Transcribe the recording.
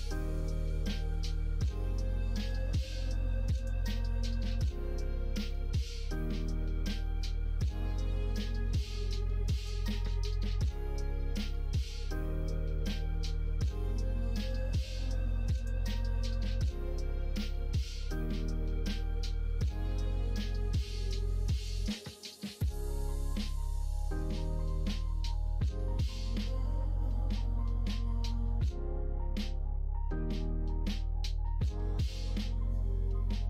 (no speech)